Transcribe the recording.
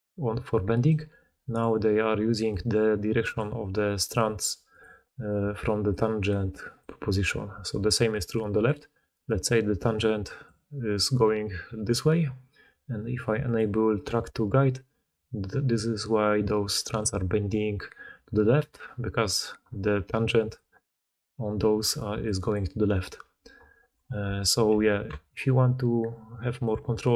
for bending. Now they are using the direction of the strands from the tangent position. So the same is true on the left. Let's say the tangent is going this way, and if I enable track to guide, this is why those strands are bending to the left, because the tangent on those is going to the left. So yeah, if you want to have more control